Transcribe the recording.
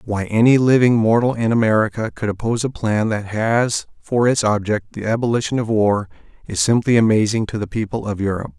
why any living mortal in America could oppose a plan that has for its object the abolition of war is simply amazing to the people of Europe.